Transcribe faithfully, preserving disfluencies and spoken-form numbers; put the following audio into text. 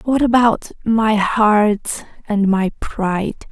What about my heart and my pride?